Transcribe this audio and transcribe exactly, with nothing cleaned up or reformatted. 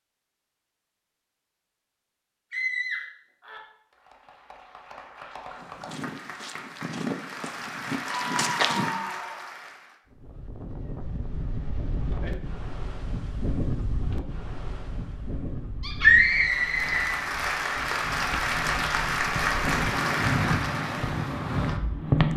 (no speech)